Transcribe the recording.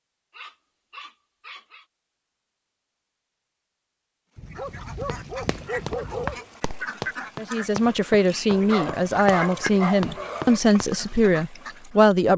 But he is as much afraid of seeing me as I am of seeing him. In some sense a superior, while the